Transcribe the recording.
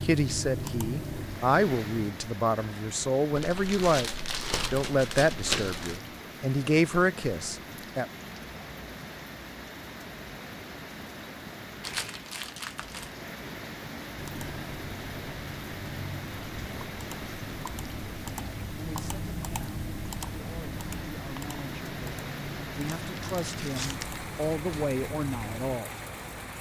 Kitty, said he, I will read to the bottom of your soul whenever you like. Don't let that disturb you. And he gave her a kiss. We have to trust him all the way or not at all.